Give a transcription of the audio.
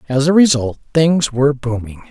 As a result, things were booming.